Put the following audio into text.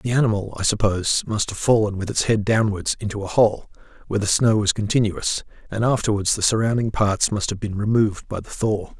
The animal, I suppose, must have fallen with its head downwards into a hole, where the snow was continuous, and afterwards the surrounding parts must have been removed by the thaw.